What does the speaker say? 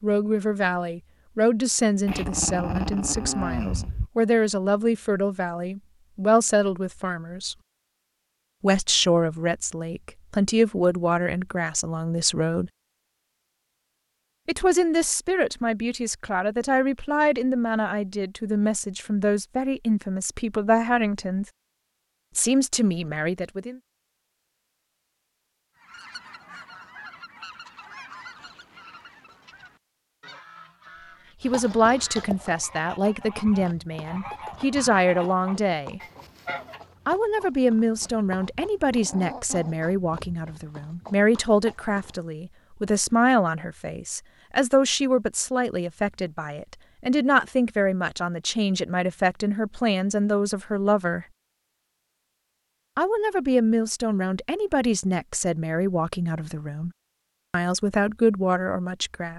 Rogue River Valley. Road descends into the settlement in 6 miles, where there is a lovely fertile valley, well settled with farmers. West shore of Rhett's Lake. Plenty of wood, water, and grass along this road. It was in this spirit, my beauteous Clara, that I replied in the manner I did to the message from those very infamous people, the Harringtons. It seems to me, Mary, that within... He was obliged to confess that, like the condemned man, he desired a long day. I will never be a millstone round anybody's neck, said Mary, walking out of the room. Mary told it craftily, with a smile on her face, as though she were but slightly affected by it, and did not think very much on the change it might effect in her plans and those of her lover. I will never be a millstone round anybody's neck, said Mary, walking out of the room. Miles without good water or much grass.